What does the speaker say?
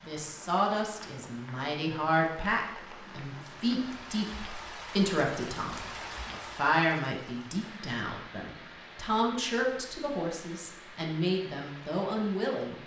This sawdust is mighty hard packed and feet deep," interrupted Tom. "The fire might be deep down." Tom chirped to the horses and made them, though unwilling.